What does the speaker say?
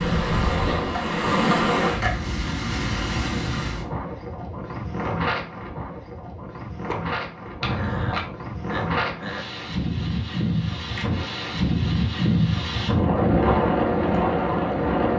(no speech)